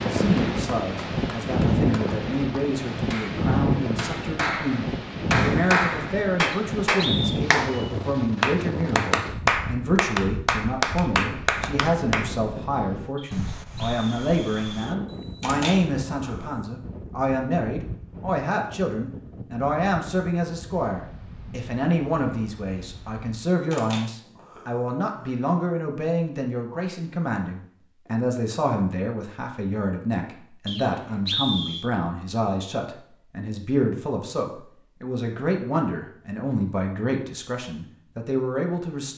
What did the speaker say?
Simple aside has got nothing in it that need raise her to be a crowned and sceptred queen. Her merit of a fair and virtuous woman is capable of performing greater miracles, and virtually, though not formally, she has in herself higher fortunes. I am a labouring man. My name is Sancho Panza. I am married. I have children, and I am serving as a squire. If in any one of these ways I can serve your highness, I will not be longer in obeying than your grace in commanding." And as they saw him there with half a yard of neck, and that uncommonly brown, his eyes shut, and his beard full of soap, it was a great wonder, and only by great discretion, that they were able to restore